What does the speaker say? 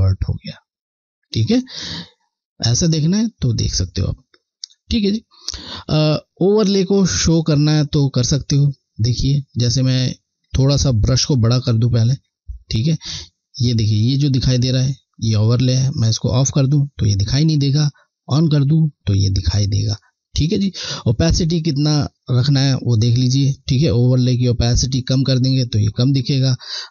Convert हो गया। ठीक है, ऐसा देखना है तो देख सकते हो आप। ठीक है जी, ओवरले को शो करना है तो कर सकते हो। देखिए जैसे मैं थोड़ा सा ब्रश को बड़ा कर दूं पहले। ठीक है, ये देखिए ये जो दिखाई दे रहा है ये ओवरले है। मैं इसको ऑफ कर दूं तो ये दिखाई नहीं देगा, ऑन कर दूं तो ये दिखाई देगा। ठीक है जी, ओपेसिटी कितना रखना है वो देख लीजिए। ठीक है, ओवरले की ओपेसिटी कम कर देंगे तो ये कम दिखेगा,